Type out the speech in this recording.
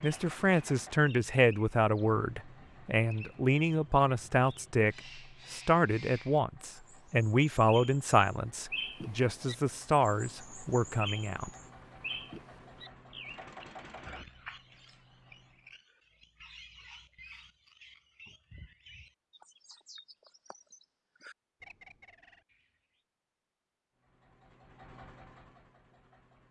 Mr. Francis turned his head without a word, and, leaning upon a stout stick, started at once, and we followed in silence, just as the stars were coming out.